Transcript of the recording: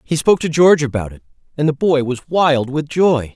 He spoke to George about it, and the boy was wild with joy.